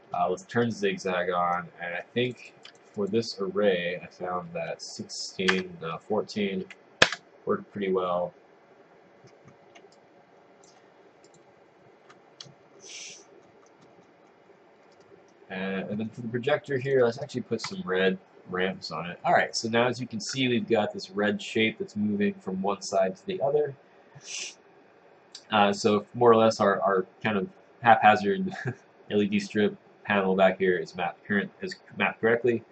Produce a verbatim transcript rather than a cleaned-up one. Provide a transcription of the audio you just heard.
uh, with turn zigzag on, and I think for this array I found that sixteen, uh, fourteen worked pretty well. And, and then for the projector here, let's actually put some red ramps on it. Alright, so now as you can see, we've got this red shape that's moving from one side to the other. Uh, so more or less our, our kind of haphazard L E D strip panel back here is mapped, current, is mapped correctly.